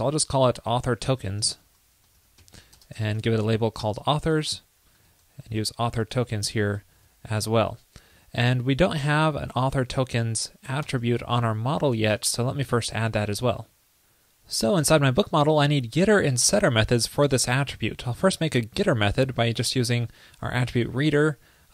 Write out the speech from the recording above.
So I'll just call it author tokens and give it a label called authors, and use author tokens here as well. And we don't have an author tokens attribute on our model yet, so let me first add that as well. So inside my book model, I need getter and setter methods for this attribute. I'll first make a getter method by just using our attribute reader